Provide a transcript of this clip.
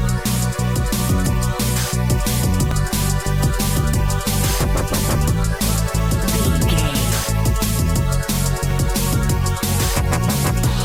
(no speech)